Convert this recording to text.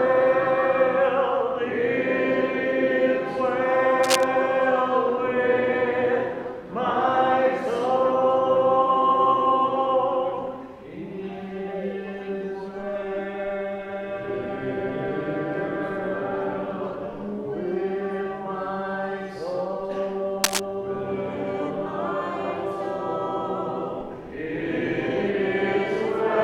(no speech)